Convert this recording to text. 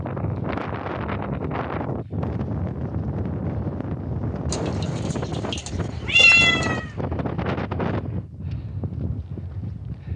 (no speech)